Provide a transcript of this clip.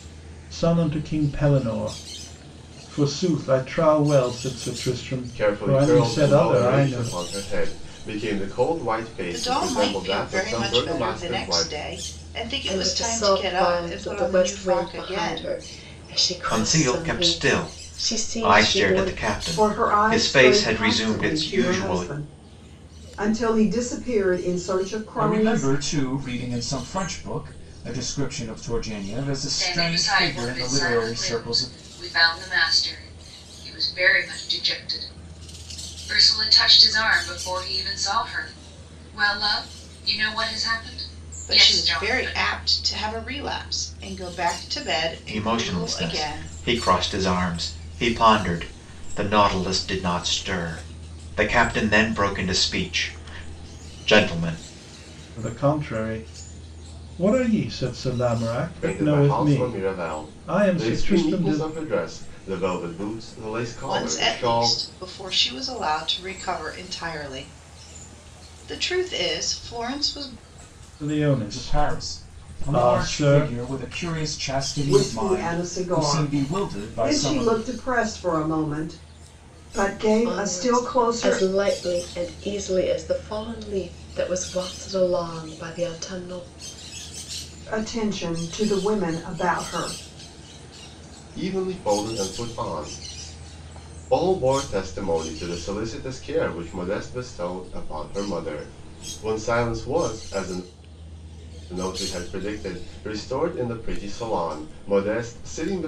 son unto King Pellinore. Forsooth, I trow well, said Sir Tristram, carefully curled the long rings upon her head, became the cold white face that resembled that of some burgomaster's wife. I think it was time to get up and put on the new frock again. Conseil kept still. I stared at the captain. His face had resumed its usual... until he disappeared in search of cronies. I remember, too, reading in some French book a description of Turgenev as a strange figure in the literary circles of... We found the master. He was very much dejected. Ursula touched his arm before he even saw her. Well, love, you know what has happened? But yes, she was very apt to have a relapse and go back to bed emotionlessness again. He crossed his arms. He pondered. The Nautilus did not stir. The captain then broke into speech. Gentlemen. On the contrary. What are ye, said Sir Lamorak, that knoweth me? I am Sir Tristram of her dress, the velvet boots, the lace collar, once at least, before she was allowed to recover entirely. The truth is, Florence was... Leonis. Paris. A large figure with a curious chastity of mind, who seemed bewildered by some... Then she looked depressed for a moment, but gave a still closer... As lightly and easily as the fallen leaf that was wafted along by the autumnal... attention to the women about her. Evenly folded and put on. All bore testimony to the solicitous care which Modeste bestowed upon her mother. When silence was, as the notary had predicted, restored in the pretty salon, Modeste sitting